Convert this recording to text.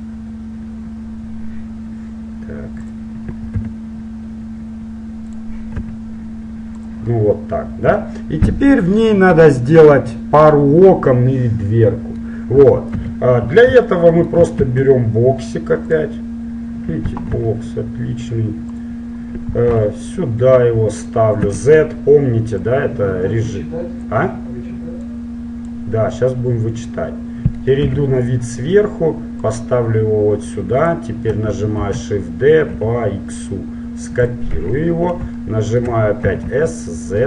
Так. Ну вот так, да? И теперь в ней надо сделать пару окон и дверку. Вот. Для этого мы просто берем боксик опять. Видите, бокс отличный. Сюда его ставлю. Z, помните, да, это режим. А? Да, сейчас будем вычитать. Перейду на вид сверху, поставлю его вот сюда. Теперь нажимаю Shift-D по X. Скопирую его. Нажимаю опять S, Z.